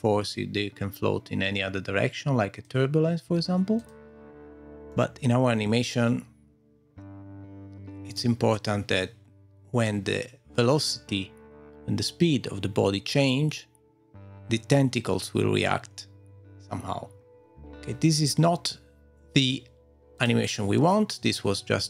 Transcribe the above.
force, they can float in any other direction, like a turbulence, for example. But in our animation, it's important that when the velocity and the speed of the body change, the tentacles will react somehow. Okay, this is not the animation we want. This was just